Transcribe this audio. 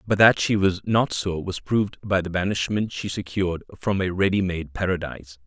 But that she was not so was proved by the banishment she secured from a ready-made paradise.